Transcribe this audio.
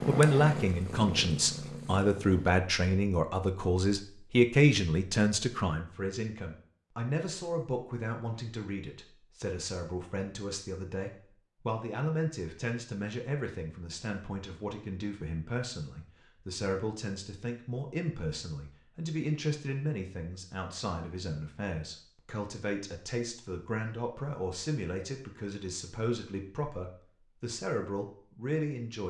But when lacking in conscience, either through bad training or other causes, he occasionally turns to crime for his income. "I never saw a book without wanting to read it," said a cerebral friend to us the other day. While the alimentive tends to measure everything from the standpoint of what it can do for him personally, the cerebral tends to think more impersonally and to be interested in many things outside of his own affairs. Cultivate a taste for the grand opera or simulate it because it is supposedly proper, the cerebral really enjoys